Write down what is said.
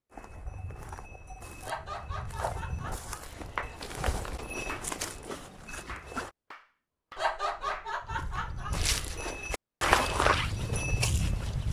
(no speech)